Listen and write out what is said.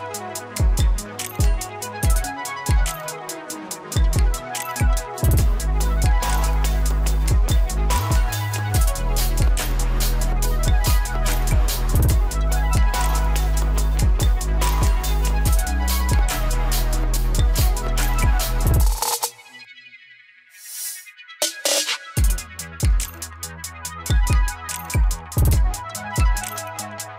(no speech)